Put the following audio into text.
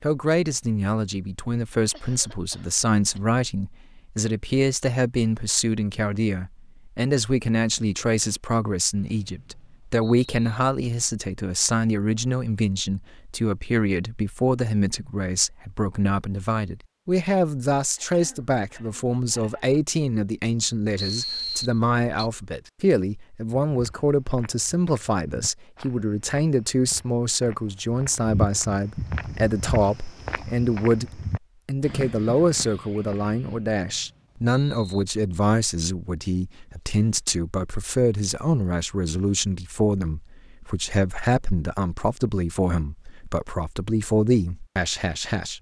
Her greatest analogy between the first principles of the science of writing as it appears to have been pursued in Chaldea, and as we can actually trace its progress in Egypt, that we can hardly hesitate to assign the original invention to a period before the Hamitic race had broken up and divided. We have thus traced back the forms of 18 of the ancient letters to the Maya alphabet. Clearly, if one was called upon to simplify this, he would retain the 2 small circles joined side by side at the top and would indicate the lower circle with a line or dash, none of which advices would he attend to, but preferred his own rash resolution before them, which have happened unprofitably for him, but profitably for thee. ###.